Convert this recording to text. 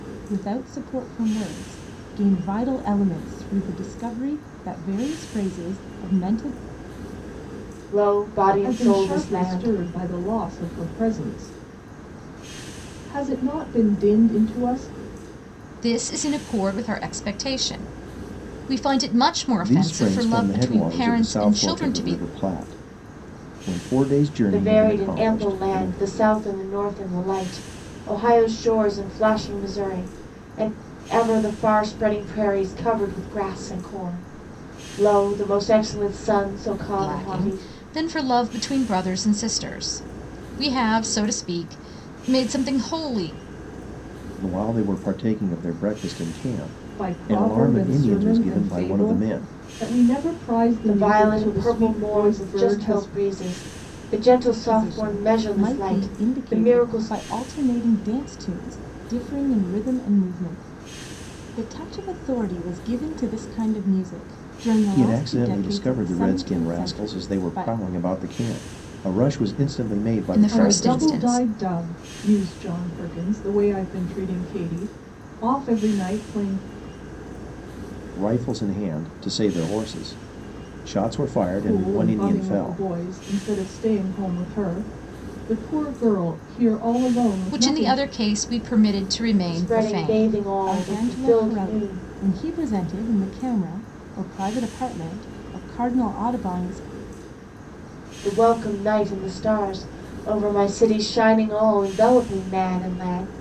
without support from words, gain vital elements through the discovery that various phrases of mental low body and soul disturbed by the loss of her presence. Has it not been dinned into us? This is in accord with our expectation. We find it much more offensive for love between parents and children to be Platte. When 4 days' journey, the varied and ample land, the South and the North and the light, Ohio's shores and flashing Missouri, and ever the far-spreading prairies covered with grass and corn. Lo, the most excellent sun, so calm and haughty. Than for love between brothers and sisters. We have, so to speak, made something holy. And while they were partaking of their breakfast in camp, an alarm of Indians was given by one of the men. That we never prized the violet and purple morns of just held breezes, the gentle soft-born measureless light, the miracles by alternating dance tunes, differing in rhythm and movement. The touch of authority was given to this kind of music. He had accidentally discovered the redskin rascals as they were prowling about the camp. A rush was instantly made by the first instance. Double-dyed dove, mused John Perkins, the way I've been treating Katie. Off every night playing rifles in hand to save their horses. Shots were fired and one Indian fell. Boys, instead of staying home with her. The poor girl, here all alone, which in the other case we permitted to remain profane. Bathing all and he presented in the camera, or private apartment, of Cardinal Audubon's the welcome night and the stars, over my city shining all, enveloping man and land.